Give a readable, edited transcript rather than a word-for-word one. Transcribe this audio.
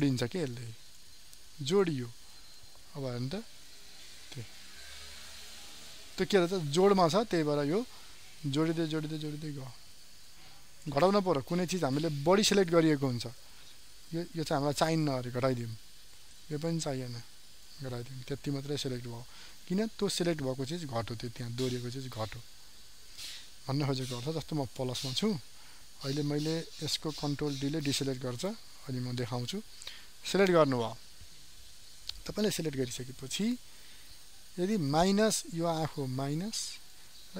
दिन्छ के यसले जोडियो अब हेर्नु त त्यो के त जोडमा छ त्यही भएर यो जोडिदै जोडिदै जोडिदै गयो घटाउन पर्यो कुनै चीज हामीले बढी सिलेक्ट गरिएको हुन्छ यो चाहिँ हामीलाई चाहिन्न अरे घटाइदिउँ यो पनि चाहिएन घटाइदिउँ त्यति मात्रै सिलेक्ट भयो किन त्यो सिलेक्ट भएको चीज घट्यो त्यो त्यहाँ दोहोरिएको चीज घट्यो भन्न खोजेको अर्थ जस्तो म प्लसमा छु अहिले मैले यसको कन्ट्रोल डी ले डिसिलेक्ट गर्छ अनि म देखाउँछु सिलेक्ट गर्नुभयो तपाईले सिलेक्ट गरिसकेपछि यदि माइनस यो आफू माइनस र